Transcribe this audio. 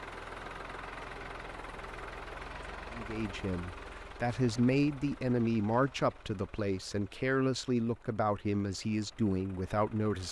Engage him, that has made the enemy march up to the place and carelessly look about him as he is doing without noticing.